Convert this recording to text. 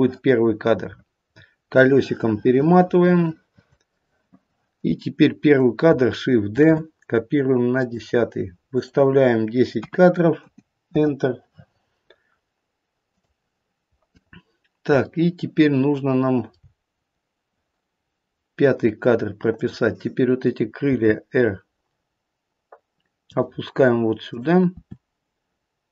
будет первый кадр. Колесиком перематываем. И теперь первый кадр Shift-D копируем на 10. Выставляем 10 кадров. Enter. Так, и теперь нужно нам 5-й кадр прописать. Теперь вот эти крылья R опускаем вот сюда.